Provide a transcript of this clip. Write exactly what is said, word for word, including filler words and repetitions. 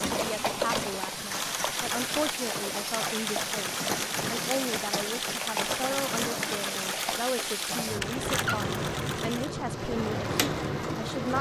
to be at the castle last night, but unfortunately I felt indisposed, and only that I wish to have a thorough understanding relative to your recent conduct, and which has pained me acutely. I should not